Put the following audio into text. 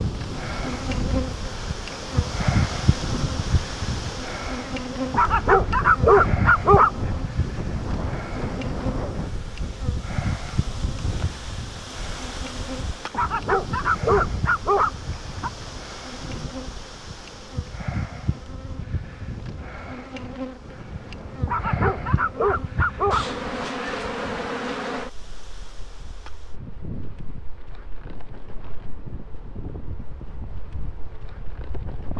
(no speech)